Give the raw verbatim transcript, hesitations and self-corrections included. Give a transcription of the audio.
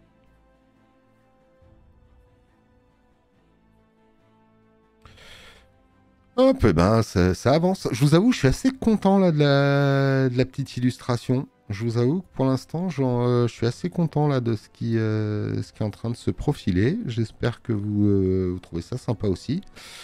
Hop, et ben ça, ça avance. Je vous avoue, je suis assez content là de la, de la petite illustration. Je vous avoue que pour l'instant, euh, je suis assez content là de ce qui, euh, ce qui est en train de se profiler. J'espère que vous, euh, vous trouvez ça sympa aussi.